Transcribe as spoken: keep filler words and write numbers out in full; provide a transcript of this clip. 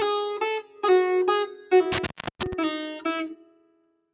(no speech)